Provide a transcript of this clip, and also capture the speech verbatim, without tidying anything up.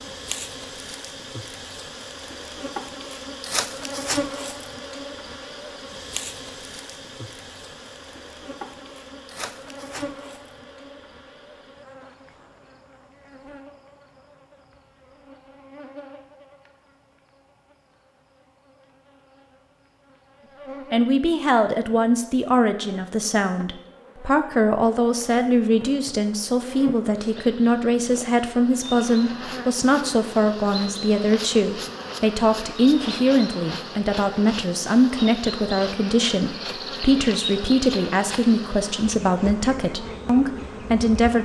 And we beheld at once the origin of the sound. Parker, although sadly reduced and so feeble that he could not raise his head from his bosom, was not so far gone as the other two. They talked incoherently and about matters unconnected with our condition, Peters repeatedly asking me questions about Nantucket, and endeavored